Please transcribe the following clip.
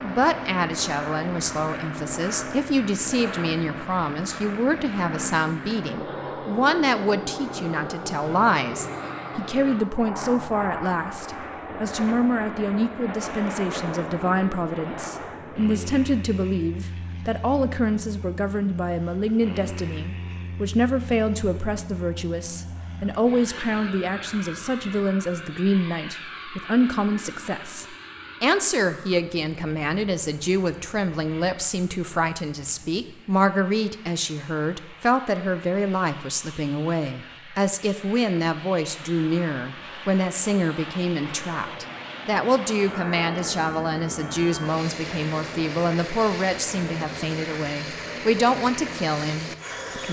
But, added Chauvelin with slow emphasis, if you deceived me in your promise, you were to have a sound beating, one that would teach you not to tell lies. He carried the point so far at last as to murmur at the unequal dispensations of divine providence, and was tempted to believe that all occurrences were governed by a malignant destiny, which never failed to oppress the virtuous, and always crowned the actions of such villains as the Green Knight with uncommon success. "Answer," he again commanded, as the Jew with trembling lips seemed too frightened to speak. Marguerite, as she heard, felt that her very life was slipping away, as if when that voice drew nearer, when that singer became entrapped. "That will do," commanded Chauvelin, as the Jew's moans became more feeble, and the poor wretch seemed to have fainted away. "We don't want to kill him."